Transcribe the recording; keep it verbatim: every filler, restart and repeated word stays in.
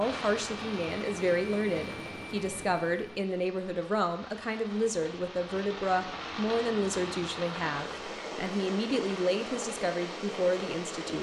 All harsh-looking man is very learned. He discovered, in the neighborhood of Rome, a kind of lizard with a vertebra more than lizards usually have, and he immediately laid his discovery before the Institute.